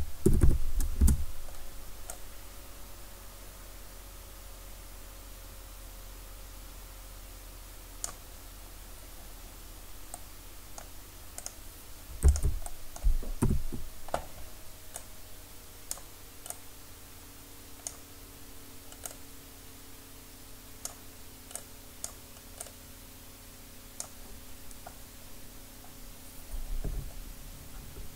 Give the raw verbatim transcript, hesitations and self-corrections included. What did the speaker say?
(no speech)